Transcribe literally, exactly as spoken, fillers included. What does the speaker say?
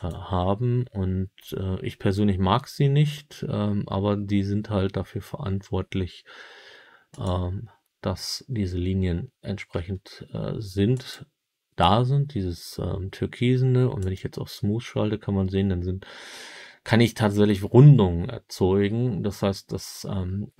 haben und äh, ich persönlich mag sie nicht, ähm, aber die sind halt dafür verantwortlich, ähm, dass diese Linien entsprechend äh, sind, da sind, dieses ähm, Türkisene, und wenn ich jetzt auf Smooth schalte, kann man sehen, dann sind, kann ich tatsächlich Rundungen erzeugen, das heißt, dass ähm,